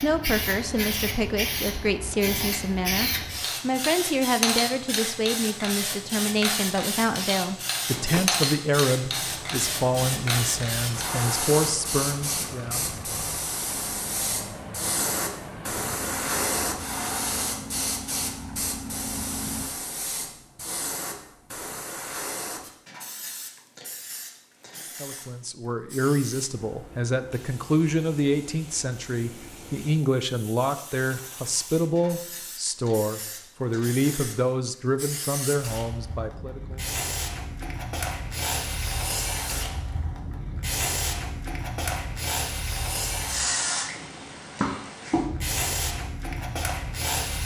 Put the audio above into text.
No, Perker, said Mr. Pickwick, with great seriousness of manner. My friends here have endeavored to dissuade me from this determination, but without avail. The tent of the Arab is fallen in the sands, and his horse spurns the ground. Eloquence were irresistible, as at the conclusion of the 18th century, the English unlocked their hospitable store for the relief of those driven from their homes by political...